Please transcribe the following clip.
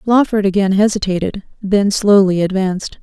Lawford again hesitated, then slowly advanced.